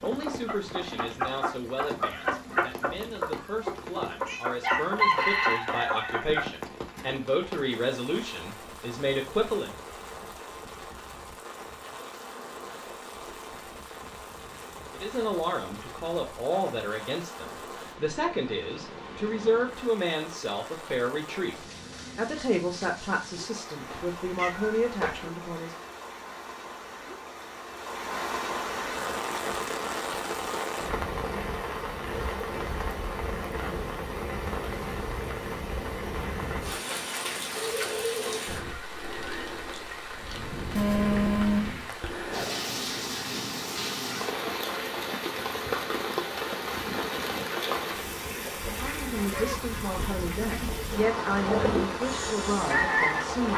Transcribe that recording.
Only superstition is now so well advanced that men of the first flood are as firm as butchers by occupation, and votary resolution is made equivalent. It is an alarum to call up all that are against them. The second is to reserve to a man's self a fair retreat. At the table sat Platt's assistant with the Marconi attachment upon his... Yet I had been forced to arrive from the scene.